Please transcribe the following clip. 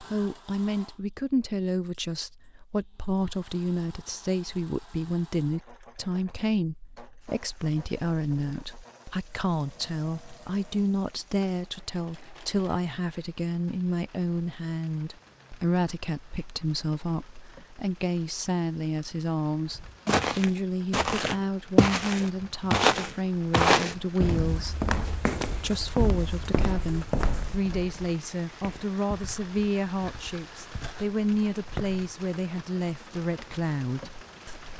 Oh, I meant we couldn't tell over just what part of the United States we would be when dinner time came, explained the aeronaut. I can't tell. I do not dare to tell till I have it again in my own hand. Eradicate picked himself up and gazed sadly at his arms. Gingerly he put out one hand and touched the frame rail of the wheels, just forward of the cabin. 3 days later, after rather severe hardships, they were near the place where they had left the Red Cloud.